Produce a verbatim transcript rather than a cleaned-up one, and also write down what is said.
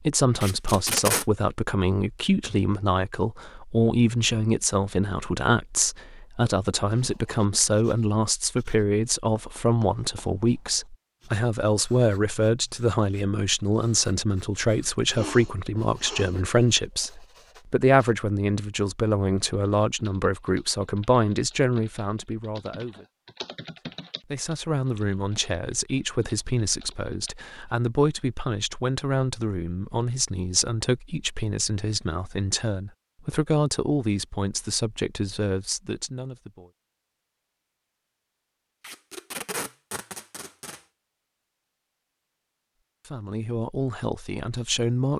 It sometimes passes off without becoming acutely maniacal or even showing itself in outward acts. At other times it becomes so and lasts for periods of from one to four weeks. I have elsewhere referred to the highly emotional and sentimental traits which have frequently marked German friendships. But the average when the individuals belonging to a large number of groups are combined is generally found to be rather over. They sat around the room on chairs, each with his penis exposed, and the boy to be punished went around the room on his knees and took each penis into his mouth in turn. With regard to all these points, the subject observes that none of the boys... family who are all healthy and have shown marked